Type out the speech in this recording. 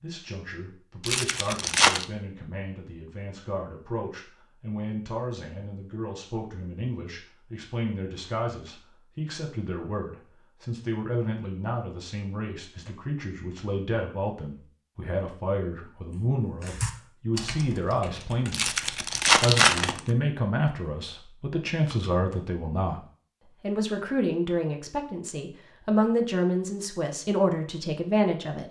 this juncture, the British sergeant who had been in command of the advance guard approached, and when Tarzan and the girl spoke to him in English, explaining their disguises, he accepted their word, since they were evidently not of the same race as the creatures which lay dead about them. If we had a fire or the moon were up, you would see their eyes plainly. Presently, they may come after us, but the chances are that they will not. And was recruiting during expectancy among the Germans and Swiss in order to take advantage of it.